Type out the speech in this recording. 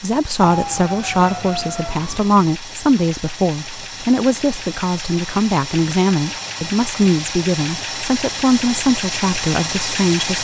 Zeb saw that several shod horses had passed along it some days before, and it was this that caused him to come back and examine it. It must needs be given, since it formed an essential chapter of this strange history.